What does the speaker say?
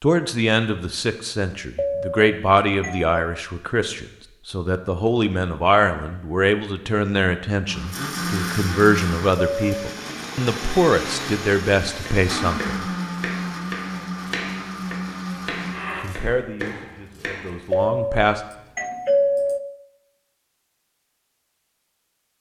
Towards the end of the 6th century, the great body of the Irish were Christians, so that the holy men of Ireland were able to turn their attention to the conversion of other people, and the poorest did their best to pay something. Compare the usages of those long past